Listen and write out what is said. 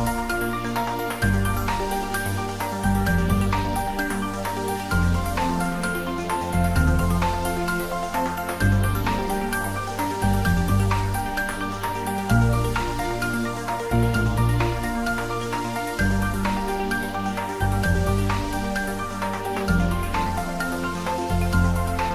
(no speech)